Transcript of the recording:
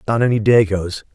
on any Dacos.